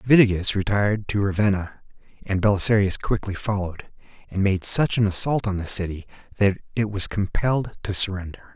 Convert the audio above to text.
Vitiges retired to Ravenna, and Belisarius quickly followed, and made such an assault on the city that it was compelled to surrender.